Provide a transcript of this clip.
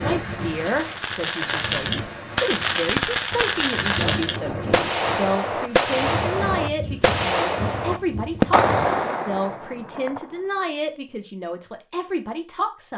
"My dear," said he to Toby, "it is very disappointing that you should be so gay. Don't pretend to deny it, because you know it's what everybody talks of.